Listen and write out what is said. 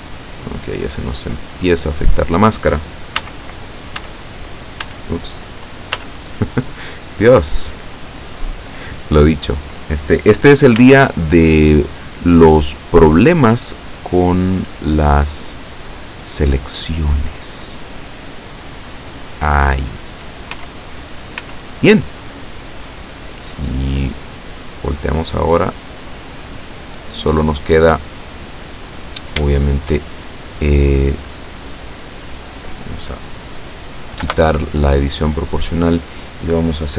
Ok, ya se nos empieza a afectar la máscara. Ups. Dios. Lo dicho. Este es el día de los problemas con las selecciones. Ay. Bien. Si volteamos ahora, solo nos queda, obviamente, vamos a quitar la edición proporcional y vamos a hacer